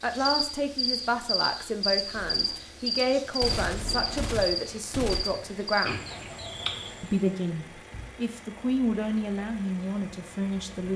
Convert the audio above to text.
At last, taking his battle-axe in both hands, he gave Colbrand such a blow that his sword dropped to the ground. Be the king. If the queen would only allow him the honour to furnish the